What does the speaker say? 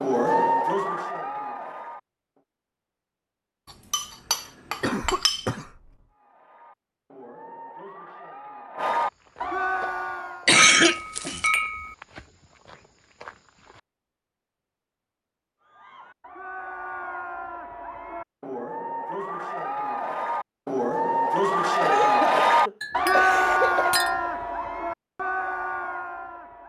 (no speech)